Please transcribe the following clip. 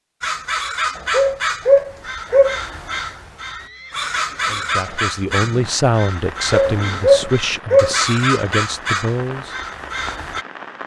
And that was the only sound excepting the swish of the sea against the bows.